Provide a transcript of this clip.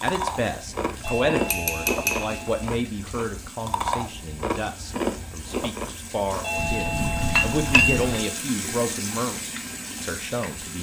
At its best, poetic lore is like what may be heard of conversation in the dusk from speakers far or dim, of which we get only a few broken murmurs are shown to be